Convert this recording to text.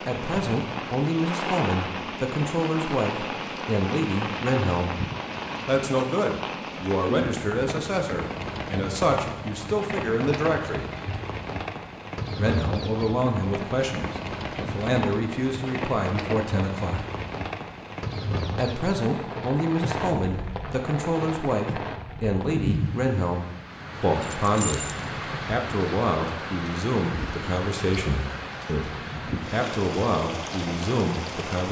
At present, only Mrs. Holman, the controller's wife, and Lady Rehnhjelm. That's no good. You are registered as assessor, and as such, you still figure in the directory. Rehnhjelm overwhelmed him with questions, but Philander refused to reply before 10 o'clock. At present, only Mrs. Holman, the controller's wife, and Lady Rehnhjelm. Falk pondered. After a while, he resumed the conversation.